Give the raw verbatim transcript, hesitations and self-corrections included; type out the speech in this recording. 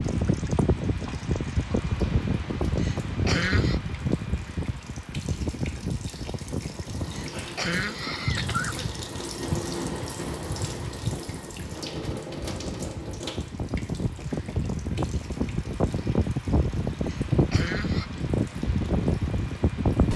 (no speech)